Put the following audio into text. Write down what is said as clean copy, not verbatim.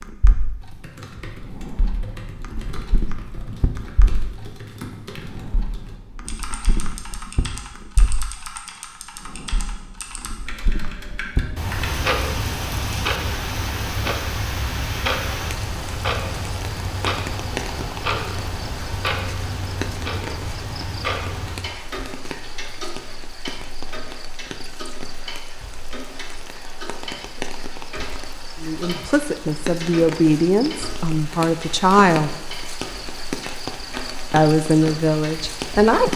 The implicitness of the obedience on the part of the child. I was in the village, and I